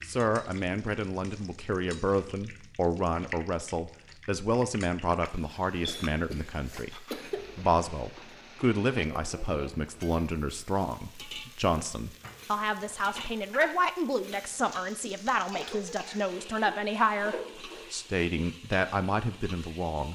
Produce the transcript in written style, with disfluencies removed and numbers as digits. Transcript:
Sir, a man bred in London will carry a burthen, or run, or wrestle, as well as a man brought up in the hardiest manner in the country. Boswell. Good living, I suppose, makes the Londoners strong. Johnson. I'll have this house painted red, white, and blue next summer and see if that'll make his Dutch nose turn up any higher. Stating that I might have been in the wrong,